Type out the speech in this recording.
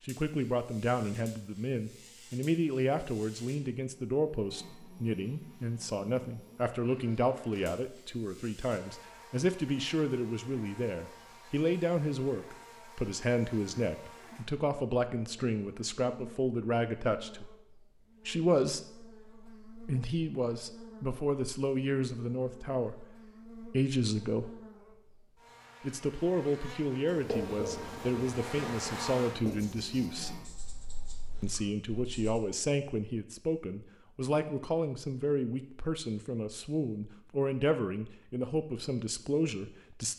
She quickly brought them down and handed them in, and immediately afterwards leaned against the doorpost, knitting, and saw nothing, after looking doubtfully at it 2 or 3 times, as if to be sure that it was really there. He laid down his work, put his hand to his neck, and took off a blackened string with a scrap of folded rag attached to it. She was, and he was, before the slow years of the North Tower, ages ago. Its deplorable peculiarity was that it was the faintness of solitude and disuse. The fancy into which he always sank when he had spoken was like recalling some very weak person from a swoon, or endeavoring, in the hope of some disclosure,